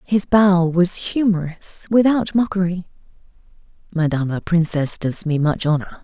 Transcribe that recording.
His bow was humorous, without mockery. "Madame la Princesse does me much honor,"